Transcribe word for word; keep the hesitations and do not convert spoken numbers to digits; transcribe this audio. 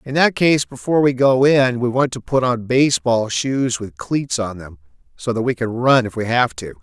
In that case, before we go in, we want to put on baseball shoes with cleats on them so that we can run if we have to.